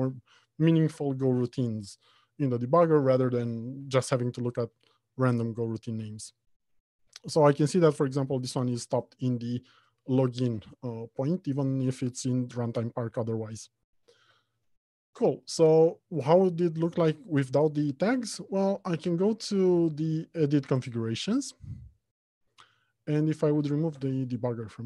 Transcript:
meaningful Go routines in the debugger rather than just having to look at random Go routine names. So I can see that, for example, this one is stopped in the login point, even if it's in runtime park otherwise. Cool. So how did it look like without the tags? Well, I can go to the edit configurations. And if I would remove the debugger from